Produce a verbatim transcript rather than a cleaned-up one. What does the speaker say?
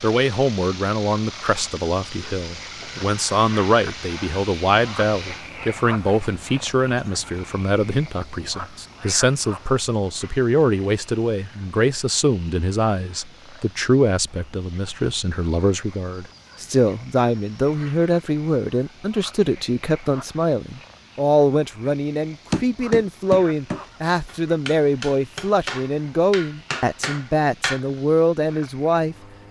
Their way homeward ran along the crest of a lofty hill, whence on the right they beheld a wide valley, differing both in feature and atmosphere from that of the Hintock precincts. His sense of personal superiority wasted away, and Grace assumed in his eyes the true aspect of a mistress in her lover's regard. Still, Diamond, though he heard every word and understood it too, kept on smiling. All went running and creeping and flowing after the merry boy, fluttering and going. Bats and bats and the world and his wife